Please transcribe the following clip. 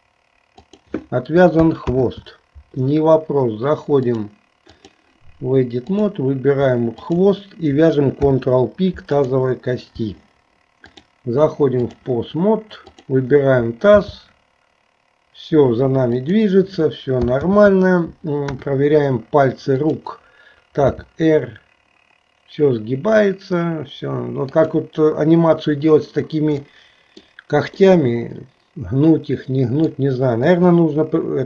Отвязан хвост. Не вопрос. Заходим в Edit Mode, выбираем хвост и вяжем Ctrl-P к тазовой кости. Заходим в Pose Mode, выбираем таз. Все за нами движется, все нормально. Проверяем пальцы рук. Так, R. Все сгибается. Все. Вот как вот анимацию делать с такими когтями. Гнуть их, не гнуть, не знаю. Наверное, нужно